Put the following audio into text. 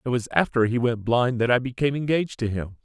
It was after he went blind that I became engaged to him.